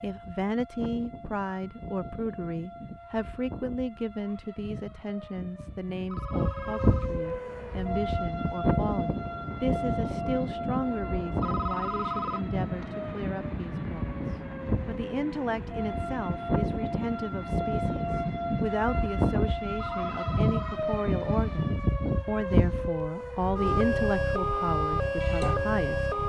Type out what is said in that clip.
If vanity, pride, or prudery have frequently given to these attentions the names of coquetry, ambition, or folly, this is a still stronger reason why we should endeavor to clear up these points. But the intellect in itself is retentive of species, without the association of any corporeal organs, or therefore all the intellectual powers which are the highest